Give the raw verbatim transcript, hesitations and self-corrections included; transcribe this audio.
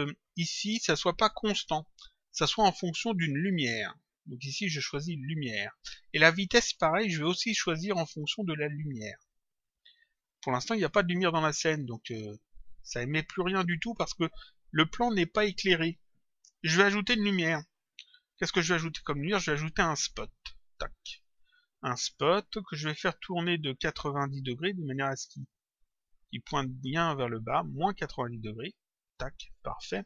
euh, ici, ça soit pas constant, ça soit en fonction d'une lumière. Donc ici, je choisis lumière. Et la vitesse, pareil, je vais aussi choisir en fonction de la lumière. Pour l'instant, il n'y a pas de lumière dans la scène, donc euh, ça émet plus rien du tout parce que le plan n'est pas éclairé. Je vais ajouter une lumière. Qu'est-ce que je vais ajouter comme lumière? Je vais ajouter un spot. Tac. Un spot que je vais faire tourner de quatre-vingt-dix degrés de manière à ce qu'il pointe bien vers le bas. Moins quatre-vingt-dix degrés. Tac. Parfait.